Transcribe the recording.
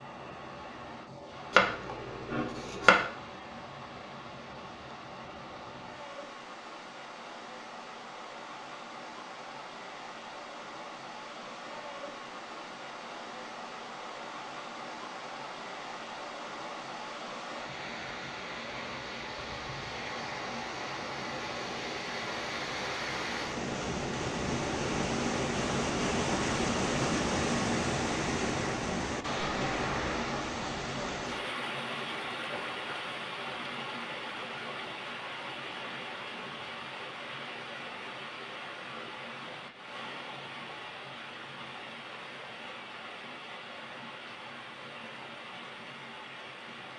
(no speech)